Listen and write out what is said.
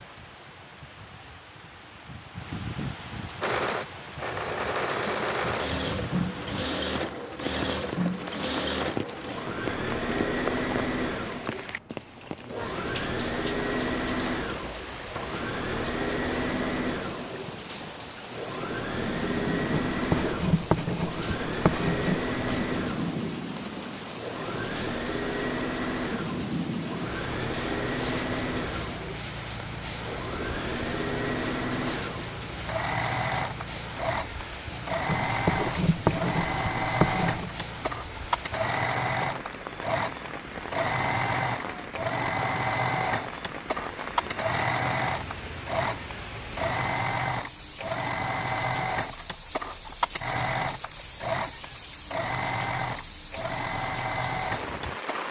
(no speech)